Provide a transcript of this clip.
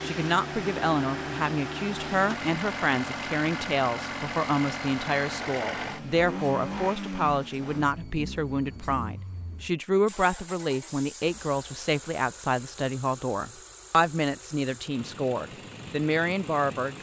She could not forgive Eleanor for having accused her and her friends of carrying tales before almost the entire school. Therefore, a forced apology would not appease her wounded pride. She drew a breath of relief when the 8 girls were safely outside the study hall door. 5 minutes, neither team scored. Then Marion Barber